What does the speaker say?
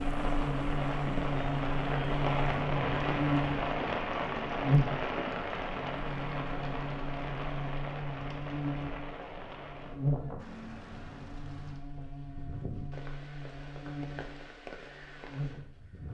(no speech)